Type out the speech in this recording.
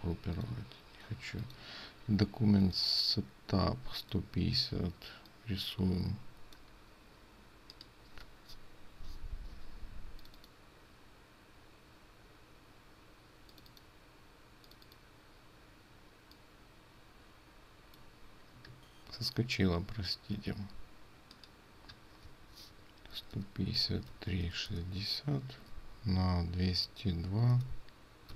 группировать. Хочу. Документ setup 150. Рисуем. Соскочила, простите. 153,60 на 202.